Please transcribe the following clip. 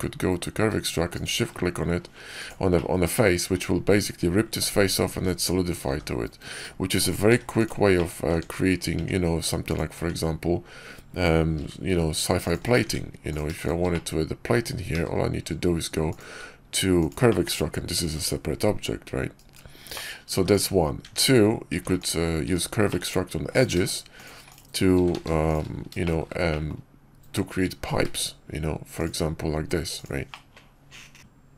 could go to Curve Extract and shift click on it, on a face, which will basically rip this face off and then solidify to it, which is a very quick way of creating, you know, something like, for example, you know, sci-fi plating. You know, if I wanted to add the plate in here, all I need to do is go to Curve Extract, and this is a separate object, right? So that's one. Two, you could use Curve Extract on edges to, you know, to create pipes, you know, for example, like this, right?